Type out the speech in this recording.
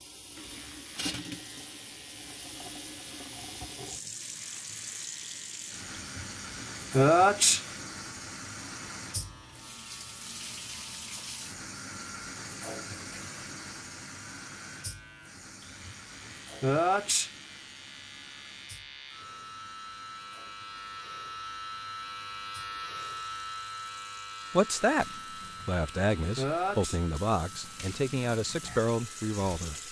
Hört. Hört. What's that? Laughed Agnes, opening the box and taking out a 6-barreled revolver.